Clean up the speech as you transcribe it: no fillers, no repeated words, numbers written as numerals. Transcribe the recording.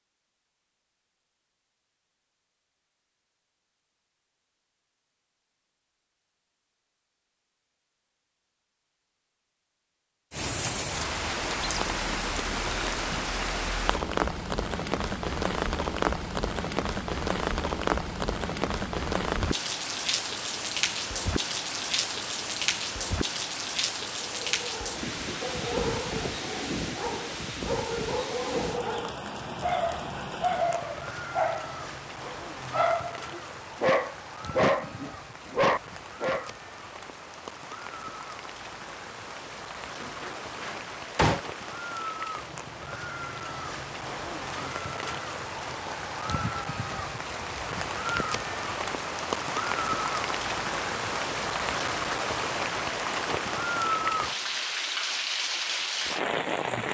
(no speech)